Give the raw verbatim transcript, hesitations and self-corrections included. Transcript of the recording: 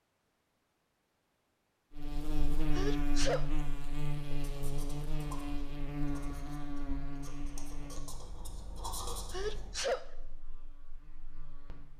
(no speech)